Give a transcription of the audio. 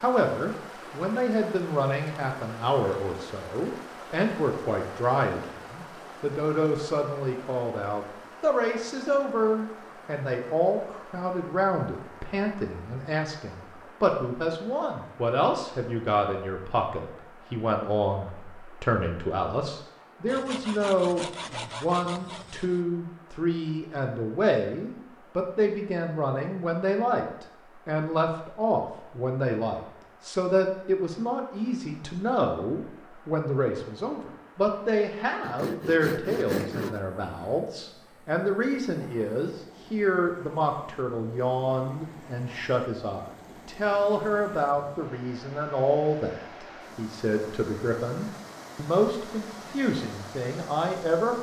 However, when they had been running half an hour or so, and were quite dry again, the dodo suddenly called out, "The race is over!" And they all crowded round it, panting and asking, "But who has won? What else have you got in your pocket?" he went on, turning to Alice. There was no 1, 2, 3, and away, but they began running when they liked, and left off when they liked, so that it was not easy to know when the race was over. But they have their tails in their mouths, and the reason is, here the Mock Turtle yawned and shut his eyes. "Tell her about the reason and all that," he said to the Gryphon. "The most confusing thing I ever